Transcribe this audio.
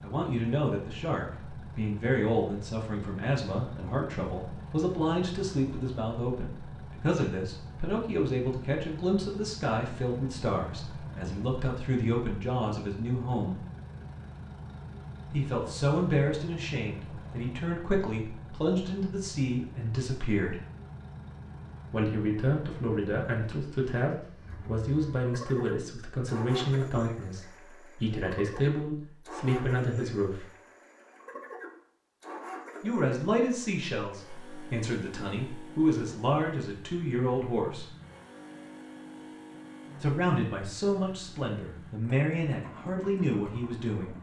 I want you to know that the shark, being very old and suffering from asthma and heart trouble, was obliged to sleep with his mouth open. Because of this, Pinocchio was able to catch a glimpse of the sky filled with stars as he looked up through the open jaws of his new home. He felt so embarrassed and ashamed that he turned quickly, plunged into the sea, and disappeared. When he returned to Florida and Truth to Tell was used by Mr. Willis with consideration and kindness, eating at his table, sleeping under his roof. "You are as light as seashells," answered the tunny, who was as large as a 2-year-old horse. Surrounded by so much splendor, the marionette hardly knew what he was doing.